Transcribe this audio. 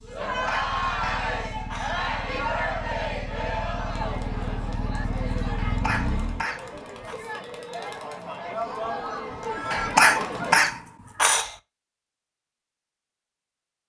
(no speech)